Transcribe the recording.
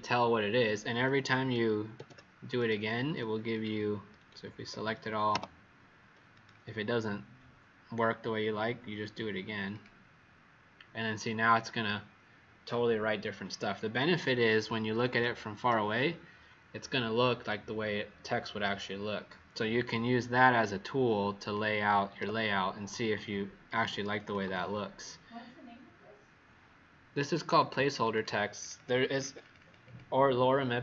tell what it is, and every time you do it again, it will give you, so if we select it all, if it doesn't work the way you like, you just do it again, and then see, now it's gonna totally write different stuff. The benefit is when you look at it from far away, it's gonna look like the way text would actually look. So you can use that as a tool to lay out your layout and see if you actually like the way that looks. What's the name of this? This is called placeholder text. There is, or lorem